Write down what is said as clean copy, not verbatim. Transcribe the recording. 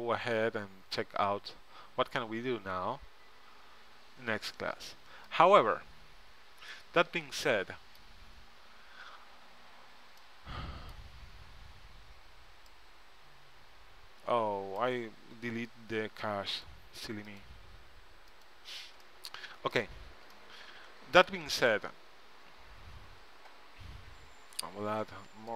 go ahead and check out what can we do now next class. However, that being said, oh, I delete the cache, silly me. Okay, that being said, that more